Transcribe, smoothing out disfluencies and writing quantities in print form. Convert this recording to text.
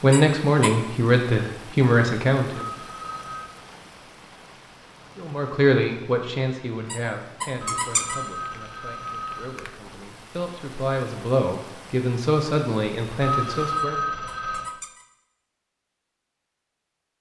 When next morning he read the humorous account, feel more clearly what chance he would have had before the public in a fight with the railroad company. Philip's reply was a blow, given so suddenly and planted so squarely.